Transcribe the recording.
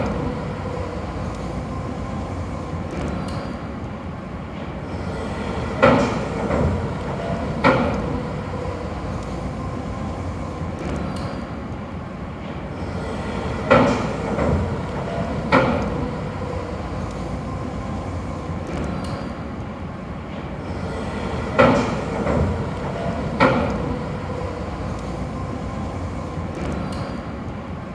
(no speech)